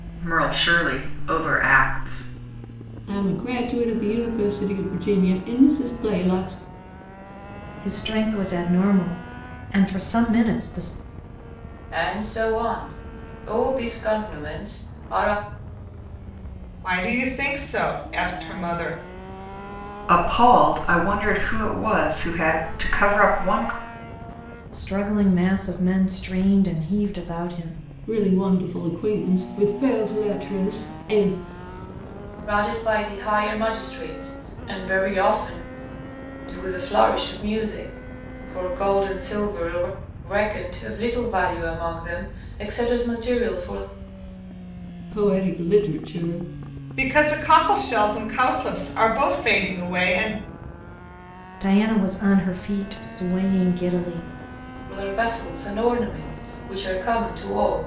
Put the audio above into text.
Merle Shirley overacts. I'm a graduate of the University of Virginia in Mrs. Blaylock's. His strength was abnormal, and for some minutes this... And so on. All these compliments are Why do you think so? Asked her mother. Appalled, I wondered who it was who had to cover up one... A struggling mass of men strained and heaved about him. Really wonderful acquaintance with belles lettres and... Granted by the higher magistrates, and very often, and with a flourish of music, for gold and silver were reckoned of little value among them, except as material for poetic literature. Because the cockle shells and cowslips are both fading away and... Diana was on her feet, swaying giddily. For their vessels and ornaments, which are common to all.